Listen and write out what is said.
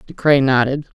DeCray nodded.